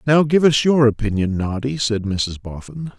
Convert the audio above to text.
"Now give us your opinion, Noddy," said Mrs. Boffin.